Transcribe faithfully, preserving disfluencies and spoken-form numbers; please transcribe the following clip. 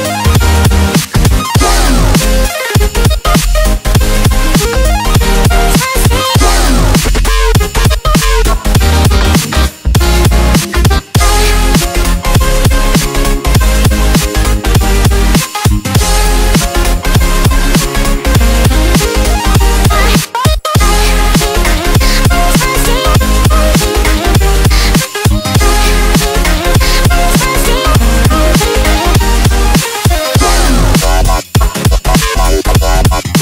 (no speech)